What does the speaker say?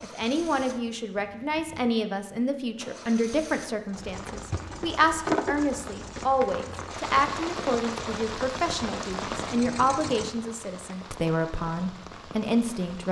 If any one of you should recognize any of us in the future under different circumstances, we ask you earnestly, always, to act in accordance with your professional duties and your obligations as citizens. They were upon an instinct